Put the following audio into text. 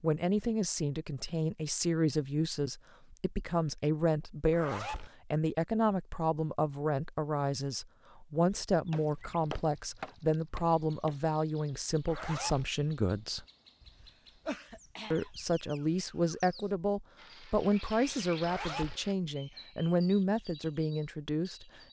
When anything is seen to contain a series of uses, it becomes a rent bearer, and the economic problem of rent arises, one step more complex than the problem of valuing simple consumption goods. Such a lease was equitable, but when prices are rapidly changing and when new methods are being introduced,